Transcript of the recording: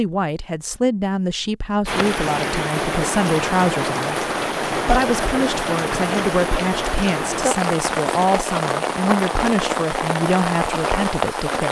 White had slid down the sheep house roof a lot of times with his Sunday trousers on. But I was punished for it because I had to wear patched pants to Sunday school all summer, and when you're punished for a thing, you don't have to repent of it, declared